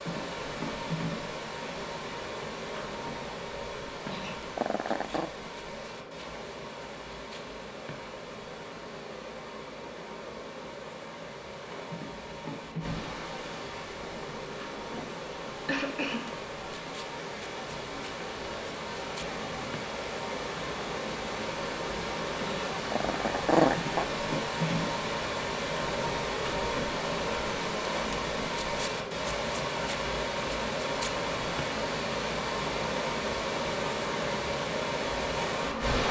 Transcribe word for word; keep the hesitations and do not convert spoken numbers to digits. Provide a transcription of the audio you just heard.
(no speech)